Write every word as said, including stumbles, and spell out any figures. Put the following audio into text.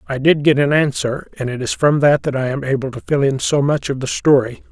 I did get an answer, and it is from that that I am able to fill in so much of the story.